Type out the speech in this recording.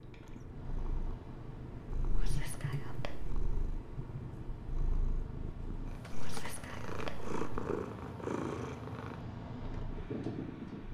What's this guy up to? What's this guy up to?